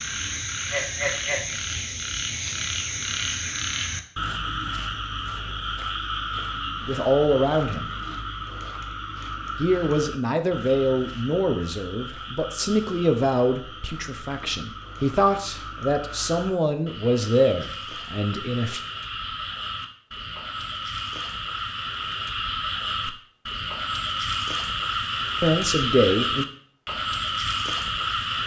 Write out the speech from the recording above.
With all around him. Here was neither veil nor reserve, but cynically avowed putrefaction. He thought that someone was there, and in a appearance of day